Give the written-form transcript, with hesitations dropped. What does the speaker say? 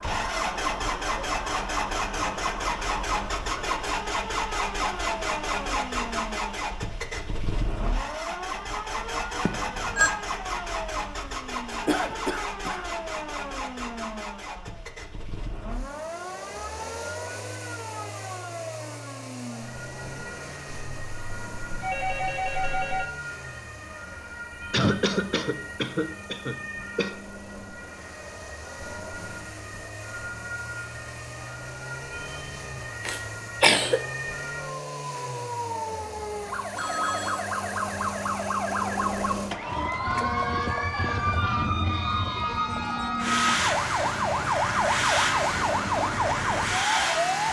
(no speech)